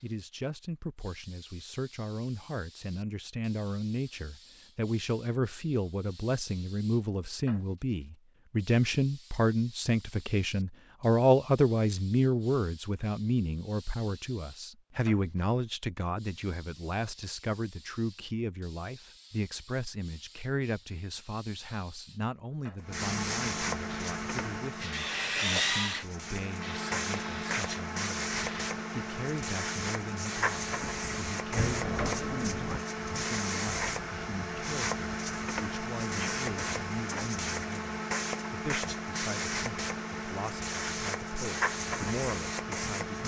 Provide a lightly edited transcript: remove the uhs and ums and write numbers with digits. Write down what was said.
It is just in proportion as we search our own hearts and understand our own nature that we shall ever feel what a blessing the removal of sin will be. Redemption, pardon, sanctification are all otherwise mere words without meaning or power to us. Have you acknowledged to God that you have at last discovered the true key of your life? The express image carried up to his Father's house not only the divine life you have brought hither with him when it came to obey and submit and suffer in he carried back more than he brought, for he carried the corresponding type of the human life, the human character, which was and is a new wonder in heaven. The bishop beside the printer, the philosopher beside the poet, the moralist beside the